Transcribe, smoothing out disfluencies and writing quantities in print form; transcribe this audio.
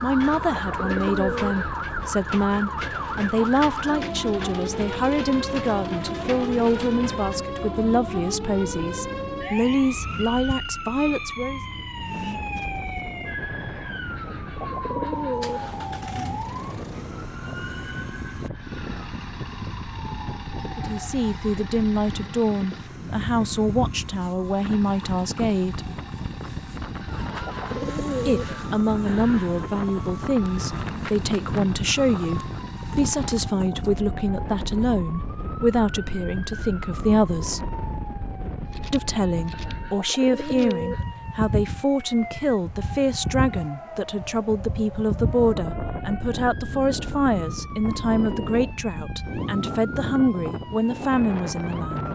"My mother had one made of them," said the man, and they laughed like children as they hurried into the garden to fill the old woman's basket with the loveliest posies. Lilies, lilacs, violets, roses. Could he see through the dim light of dawn a house or watchtower where he might ask aid? If, among a number of valuable things, they take one to show you, be satisfied with looking at that alone, without appearing to think of the others. Of telling, or she of hearing, how they fought and killed the fierce dragon that had troubled the people of the border, and put out the forest fires in the time of the great drought, and fed the hungry when the famine was in the land.